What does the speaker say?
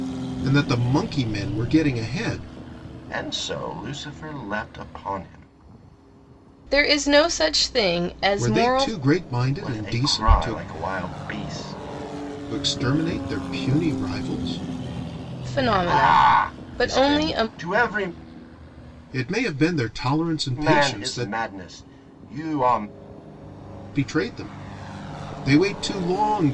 and that the monkey men were getting ahead. And so Lucifer leapt upon him. There is no such thing as moral... Were they too great-minded and decent to... like a wild beast. To exterminate their puny rivals? Phenomena. But only to every... It may have been their tolerance and patience that... madness. You, betrayed them. They wait too long